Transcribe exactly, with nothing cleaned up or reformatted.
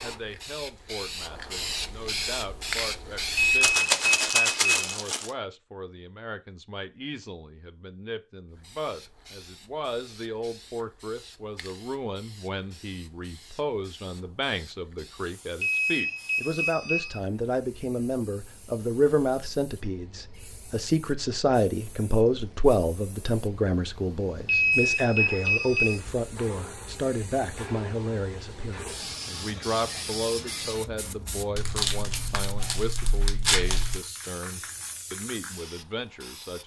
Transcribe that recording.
Had they held Fort Massac, no doubt Clark's expedition after the Northwest for the Americans might easily have been nipped in the bud. As it was, the old fortress was a ruin when he reposed on the banks of the creek at its feet. It was about this time that I became a member of the Rivermouth Centipedes, a secret society composed of twelve of the Temple Grammar School boys. Miss Abigail, opening the front door, started back at my hilarious appearance. As we dropped below the towhead, the boy, for once silent, wistfully gazed astern, could meet with adventures such